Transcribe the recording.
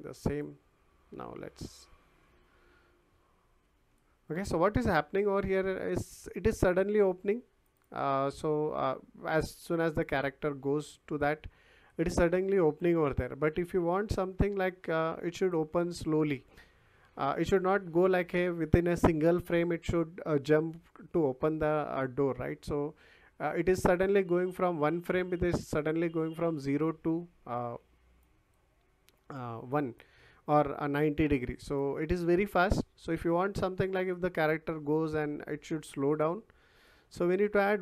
the same. Now let's, okay, so what is happening over here is it is suddenly opening. As soon as the character goes to that, it is suddenly opening over there. But if you want something like it should open slowly, it should not go like within a single frame, it should jump to open the door, right? So it is suddenly going from one frame, it is suddenly going from 0 to 1 or 90 degrees. So it is very fast. So if you want something like if the character goes and it should slow down, so we need to add